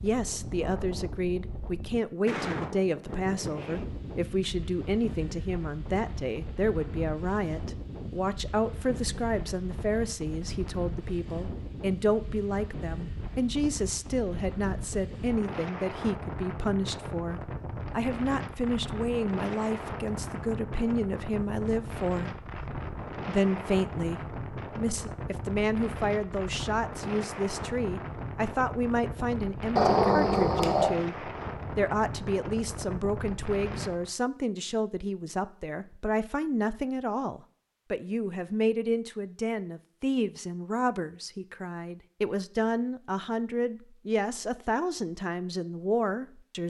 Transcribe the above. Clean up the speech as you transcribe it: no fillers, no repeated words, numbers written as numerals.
Yes, the others agreed. We can't wait till the day of the Passover. If we should do anything to him on that day, there would be a riot. Watch out for the scribes and the Pharisees, he told the people, and don't be like them. And Jesus still had not said anything that he could be punished for. I have not finished weighing my life against the good opinion of him I live for. Then faintly, Miss, if the man who fired those shots used this tree, I thought we might find an empty cartridge or two. There ought to be at least some broken twigs or something to show that he was up there, but I find nothing at all. But you have made it into a den of thieves and robbers, he cried. It was done 100, yes, 1,000 times in the war.